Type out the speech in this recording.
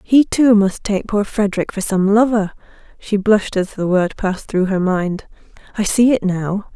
He too must take poor Frederick for some lover. She blushed as the word passed through her mind. I see it now.